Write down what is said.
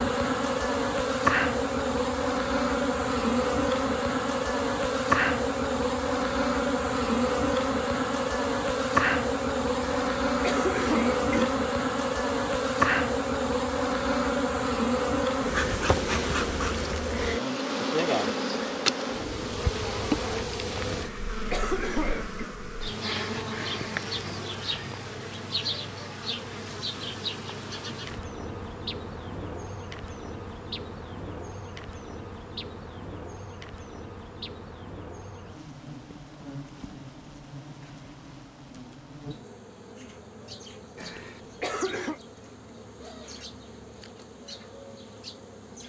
Legal.